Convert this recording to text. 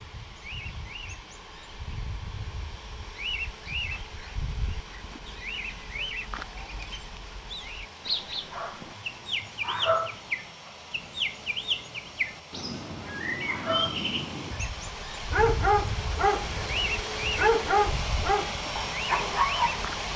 (no speech)